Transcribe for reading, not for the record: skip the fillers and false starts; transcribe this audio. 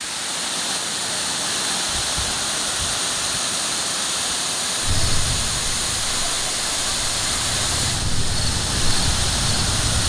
(no speech)